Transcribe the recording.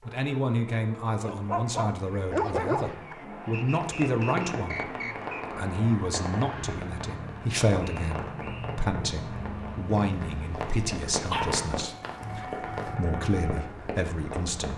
But anyone who came either on one side of the road or the other would not be the right one, and he was not to be let in. He failed again, panting, whining in piteous helplessness. More clearly, every instant